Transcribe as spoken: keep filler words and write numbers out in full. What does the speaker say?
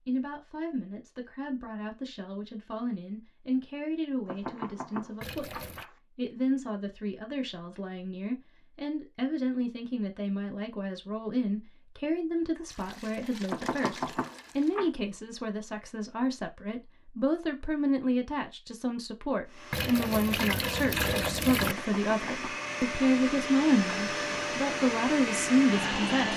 In about five minutes the crab brought out the shell which had fallen in and carried it away to a distance of a foot. It then saw the three other shells lying near, and, evidently thinking that they might likewise roll in, carried them to the spot where it had laid the first. In many cases where the sexes are separate, both are permanently attached to some support, and the one cannot search or struggle for the other. It paired with a smaller man, but the latter was soon dispossessed,